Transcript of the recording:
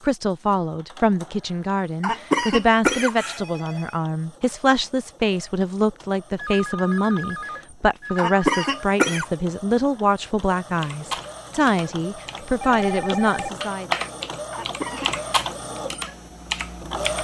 Crystal followed from the kitchen garden with a basket of vegetables on her arm. His fleshless face would have looked like the face of a mummy, but for the restless brightness of his little watchful black eyes. Satiety, provided it was not society.